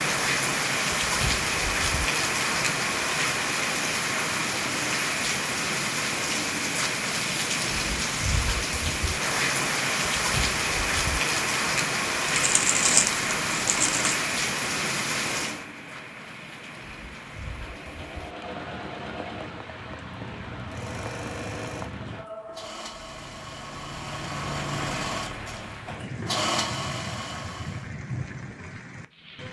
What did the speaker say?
(no speech)